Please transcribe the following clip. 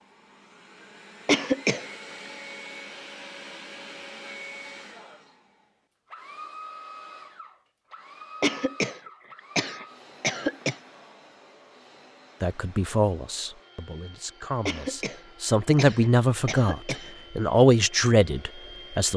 That could befall us, in its calmness, something that we never forgot, and always dreaded, as the